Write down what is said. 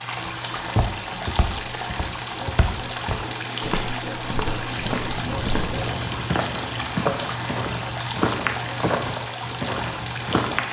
(no speech)